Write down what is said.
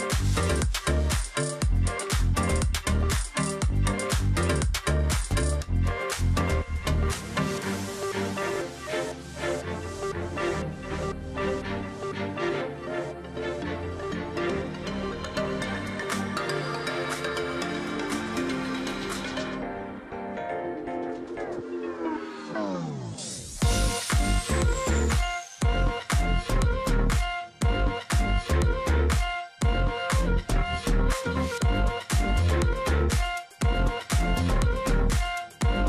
(no speech)